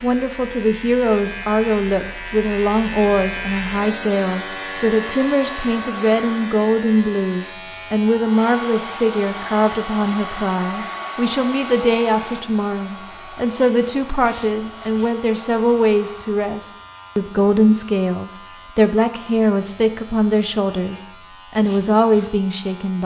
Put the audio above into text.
Wonderful to the heroes Argo looked, with her long oars and her high sails, with her timbers painted red and gold and blue, and with a marvelous figure carved upon her prow. We shall meet the day after tomorrow. And so the two parted and went their several ways to rest. With golden scales, their black hair was thick upon their shoulders, and it was always being shaken